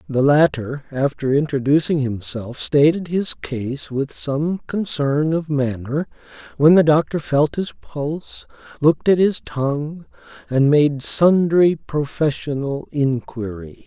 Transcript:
The latter, after introducing himself, stated his case with some concern of manner, when the doctor felt his pulse, looked at his tongue, and made sundry professional inquiries.